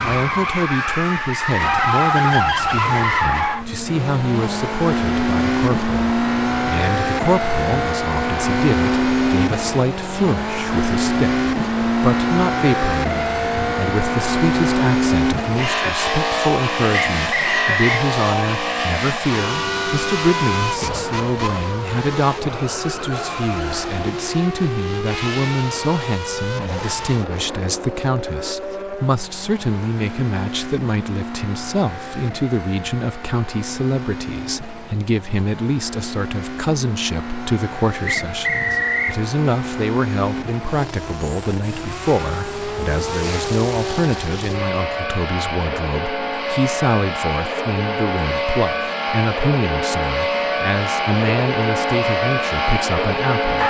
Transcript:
My uncle Toby turned his head more than once behind him, to see how he was supported by the corporal; and the corporal, as often as he did it, gave a slight flourish with his stick, but not vapourily, and with the sweetest accent of most respectful encouragement, bid his honour never fear. Mr. Gridley's slow brain had adopted his sister's views, and it seemed to him that a woman so handsome and distinguished as the Countess must certainly make a match that might lift himself into the region of county celebrities, and give him at least a sort of cousinship to the Quarter Sessions. It is enough they were held impracticable the night before, and as there was no alternative in my uncle Toby's wardrobe, he sallied forth in the red plush. An opinion, sir, as a man in a state of nature picks up an apple